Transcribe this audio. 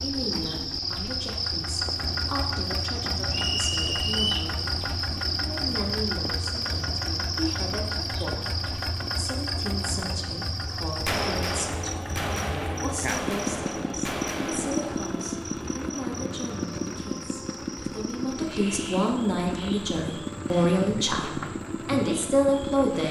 In England, under Jeffries, after the tragic episode of Newhall, many laws and he had a couple. 17th century called Prince was the remote case 19 on the journey, Oriole China, and is still employed there.